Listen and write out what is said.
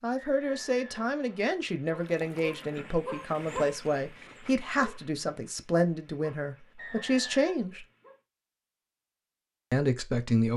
I've heard her say time and again she'd never get engaged any poky, commonplace way. He'd have to do something splendid to win her. But she's changed. And expecting the